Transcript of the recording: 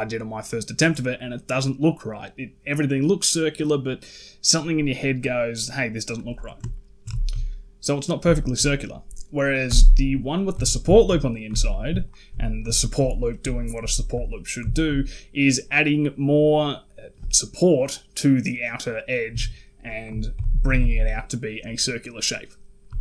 I did on my first attempt of it, and it doesn't look right. Everything looks circular, but something in your head goes, hey, this doesn't look right. So it's not perfectly circular. Whereas the one with the support loop on the inside, and the support loop doing what a support loop should do, is adding more support to the outer edge and bringing it out to be a circular shape.